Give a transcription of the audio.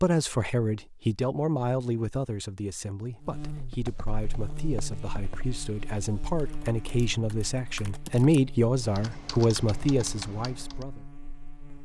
But as for Herod, he dealt more mildly with others of the assembly, but he deprived Matthias of the high priesthood as in part an occasion of this action, and made Joazar, who was Matthias's wife's brother,